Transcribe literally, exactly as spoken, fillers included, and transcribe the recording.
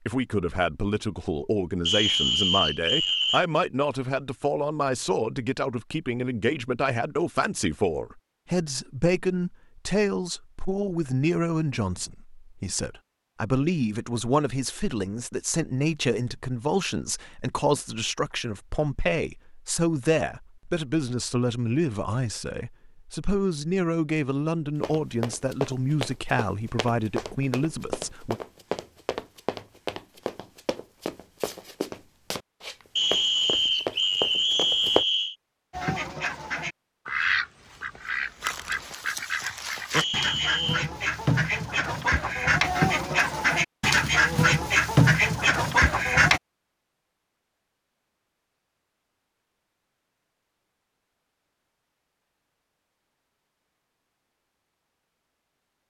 If we could have had political organizations in my day, I might not have had to fall on my sword to get out of keeping an engagement I had no fancy for. Heads, Bacon, tails, poor with Nero and Johnson, he said. I believe it was one of his fiddlings that sent nature into convulsions and caused the destruction of Pompeii. So there. Better business to let him live, I say. Suppose Nero gave a London audience that little musicale he provided at Queen Elizabeth's.